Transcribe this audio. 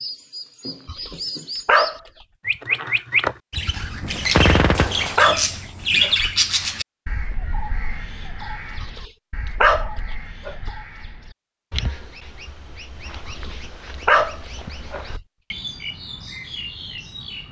(no speech)